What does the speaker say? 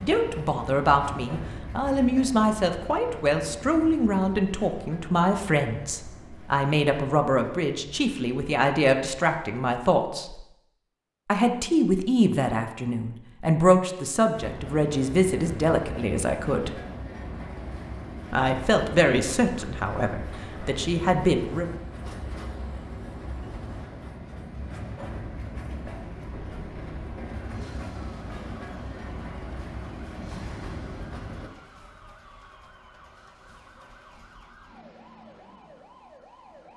Don't bother about me. I'll amuse myself quite well strolling round and talking to my friends. I made up a rubber of bridge chiefly with the idea of distracting my thoughts. I had tea with Eve that afternoon and broached the subject of Reggie's visit as delicately as I could. I felt very certain, however, that she had been